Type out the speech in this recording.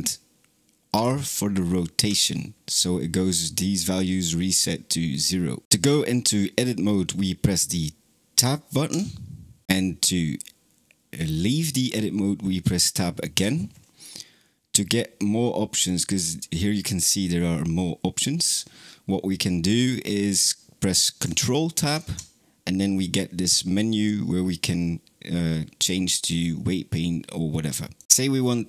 R for the rotation, so it goes, these values reset to 0. To go into edit mode, we press the tab button, and to leave the edit mode, we press tab again. To get more options, because here you can see there are more options, what we can do is press Control tab, and then we get this menu where we can change to weight paint or whatever. Say we want